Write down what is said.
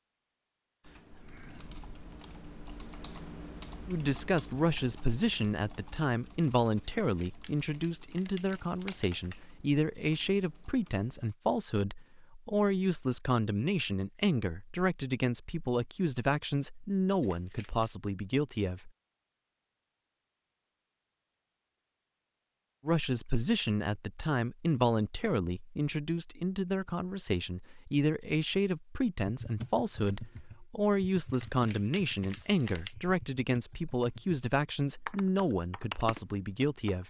Who discussed Russia's position at the time involuntarily introduced into their conversation either a shade of pretense and falsehood, or useless condemnation and anger directed against people accused of actions no one could possibly be guilty of. Russia's position at the time involuntarily introduced into their conversation either a shade of pretense and falsehood, or useless condemnation and anger directed against people accused of actions no one could possibly be guilty of.